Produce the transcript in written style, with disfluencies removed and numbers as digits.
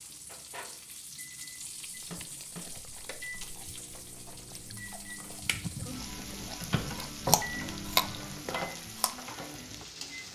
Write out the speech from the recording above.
(no speech)